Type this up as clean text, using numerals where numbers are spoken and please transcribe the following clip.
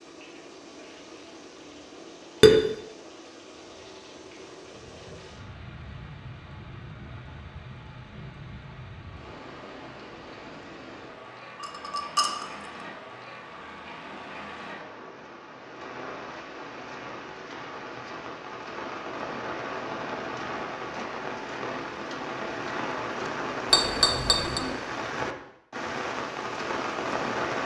(no speech)